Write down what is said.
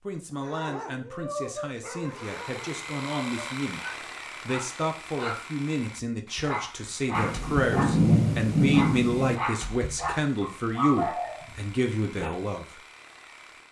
Prince Milan and Princess Hyacinthia have just gone on this meeting. They stopped for a few minutes in the church to say their prayers and bade me light this wax candle for you and give you their love.